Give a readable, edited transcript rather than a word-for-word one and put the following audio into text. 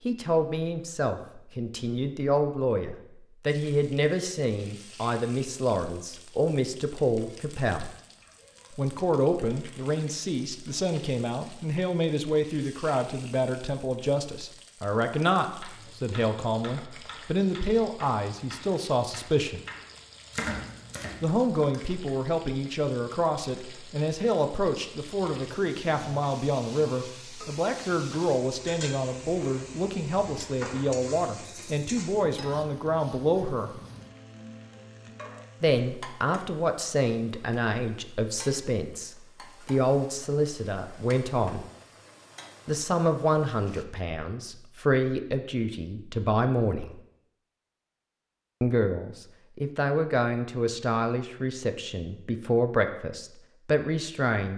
He told me himself, continued the old lawyer, that he had never seen either Miss Lawrence or Mr. Paul Capel. When court opened, the rain ceased, the sun came out, and Hale made his way through the crowd to the battered Temple of Justice. "I reckon not," said Hale calmly, but in the pale eyes he still saw suspicion. The homegoing people were helping each other across it, and as Hale approached the ford of a creek half a mile beyond the river, a black-haired girl was standing on a boulder looking helplessly at the yellow water, and 2 boys were on the ground below her. Then, after what seemed an age of suspense, the old solicitor went on. The sum of £100, free of duty to buy mourning. Girls, if they were going to a stylish reception before breakfast, but restrained